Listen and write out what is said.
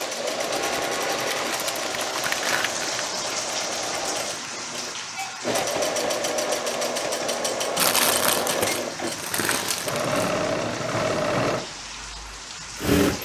(no speech)